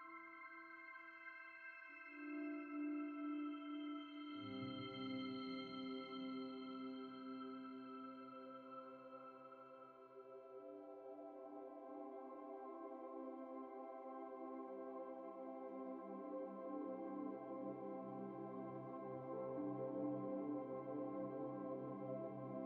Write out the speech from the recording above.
(no speech)